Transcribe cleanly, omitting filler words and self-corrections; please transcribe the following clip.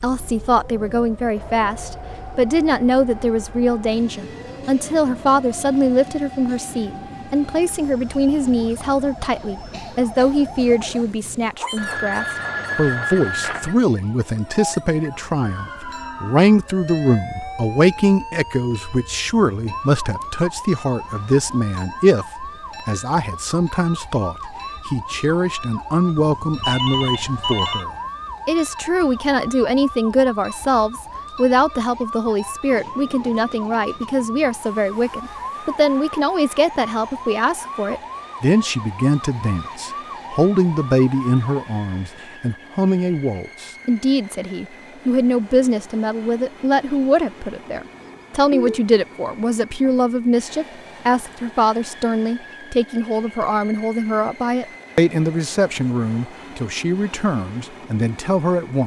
Elsie thought they were going very fast, but did not know that there was real danger, until her father suddenly lifted her from her seat and, placing her between his knees, held her tightly, as though he feared she would be snatched from his grasp. Her voice, thrilling with anticipated triumph, rang through the room, awaking echoes which surely must have touched the heart of this man if, as I had sometimes thought, he cherished an unwelcome admiration for her. It is true we cannot do anything good of ourselves. Without the help of the Holy Spirit, we can do nothing right because we are so very wicked. But then we can always get that help if we ask for it. Then she began to dance, holding the baby in her arms and humming a waltz. Indeed, said he, you had no business to meddle with it, let who would have put it there. Tell me what you did it for. Was it pure love of mischief? Asked her father sternly, taking hold of her arm and holding her up by it. Wait in the reception room till she returns, and then tell her at once.